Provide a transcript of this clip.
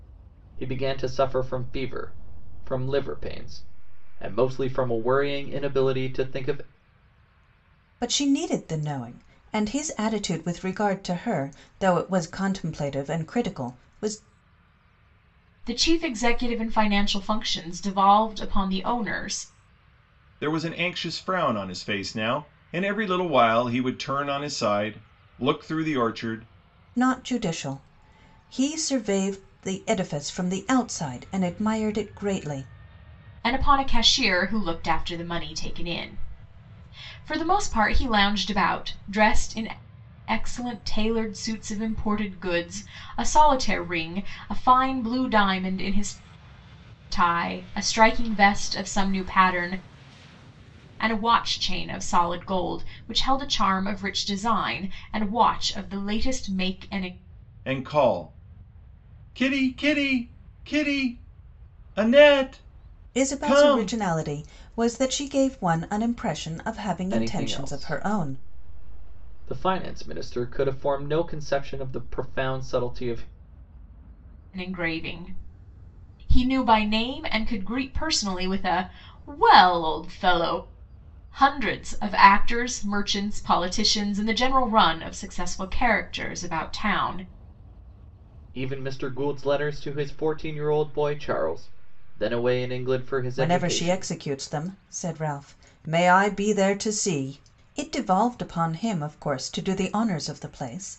He began to suffer from fever, from liver pains, and mostly from a worrying inability to think of. But she needed the knowing, and his attitude with regard to her, though it was contemplative and critical, was. The chief executive and financial functions devolved upon the owners. There was an anxious frown on his face now, and every little while he would turn on his side, look through the orchard. Not judicial. He surveyed the edifice from the outside and admired it greatly. And upon a cashier who looked after the money taken in. For the most part he lounged about, dressed in excellent tailored suits of imported goods, a solitaire ring, a fine blue diamond in his tie, a striking vest of some new pattern, and a watch chain of solid gold, which held a charm of rich design, and a watch of the latest make and call. Kitty, Kitty, Kitty, Annette! Isabel's originality was that she gave one an impression of having intentions of her own. The finance minister could have formed no conception of the profound subtlety of an engraving. He knew by name and could greet personally with a "Well, old fellow," hundreds of actors, merchants, politicians, and the general run of successful characters about town. Even Mr. Gould's letters to his 14-year-old boy Charles, then away in England for his education. Whenever she executes them, said Ralph, may I be there to see. It devolved upon him, of course, to do the honours of the place.